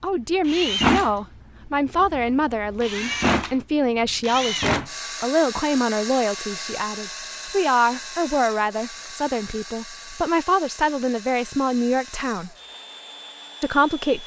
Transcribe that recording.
Oh, dear me, no. My father and mother are living, and feeling, as she always did, a little claim on our loyalty, she added. We are, or were rather, Southern people, but my father settled in a very small New York town. To complicate